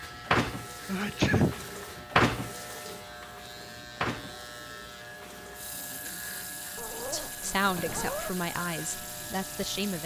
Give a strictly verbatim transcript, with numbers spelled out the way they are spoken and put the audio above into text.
Sound except for my eyes. That's the shame of it.